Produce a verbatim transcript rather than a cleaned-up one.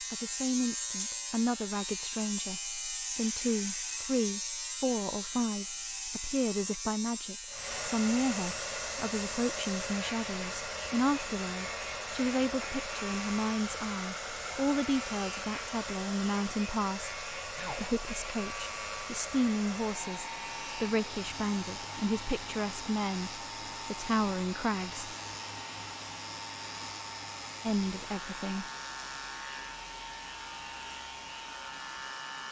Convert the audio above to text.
At the same instant another ragged stranger, then two, three, four or five, appeared as if by magic, some near her, others approaching from the shadows, and afterward she was able to picture in her mind's eye all the details of that tableau on the mountain pass, the hopeless coach, the steaming horses, the rakish bandit and his picturesque men, the towering crags. End of everything.